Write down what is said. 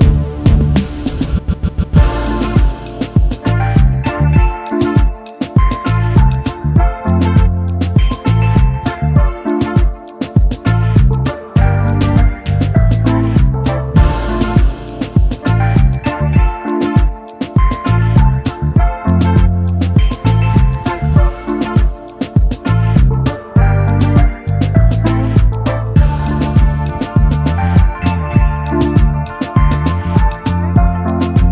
(no speech)